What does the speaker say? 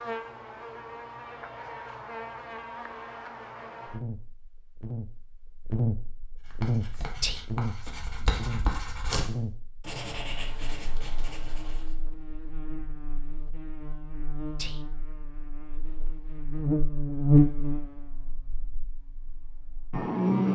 (no speech)